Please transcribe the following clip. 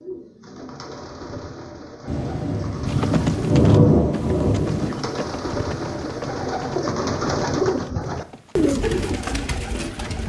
(no speech)